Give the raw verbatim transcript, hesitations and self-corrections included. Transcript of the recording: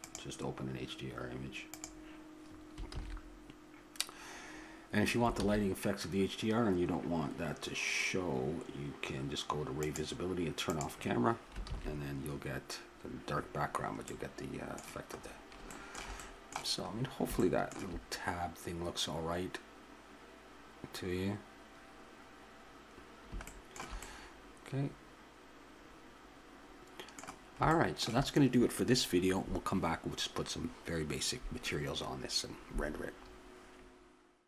Just open an H D R image. And if you want the lighting effects of the H D R and you don't want that to show, you can just go to ray visibility and turn off camera, and then you'll get the dark background, but you'll get the uh, effect of that. So I mean, hopefully that little tab thing looks all right to you. Okay. All right, so that's going to do it for this video. We'll come back. We'll just put some very basic materials on this and render it.